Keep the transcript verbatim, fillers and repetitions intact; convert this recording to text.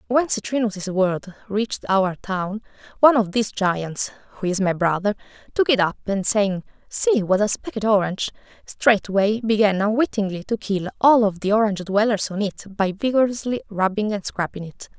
When Citrinus's word reached our town, one of these giants, who is my brother, took it up and saying, "See what a specked orange," straightway began unwittingly to kill all of the orange dwellers on it by vigorously rubbing and scraping it.